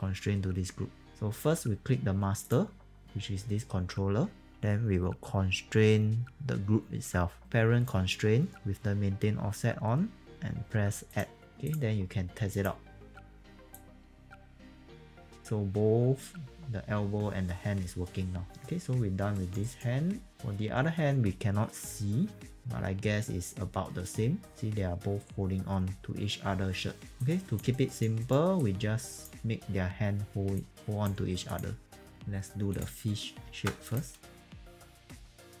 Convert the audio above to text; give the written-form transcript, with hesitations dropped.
constraint to this group. So first we click the master, which is this controller. Then we will constrain the group itself. Parent constraint with the maintain offset on and press add. Okay, then you can test it out. So both the elbow and the hand is working now. Okay, so we're done with this hand. For the other hand, we cannot see, but I guess it's about the same. See, they are both holding on to each other's shirt. Okay, to keep it simple, we just make their hand hold on to each other. Let's do the fish shape first.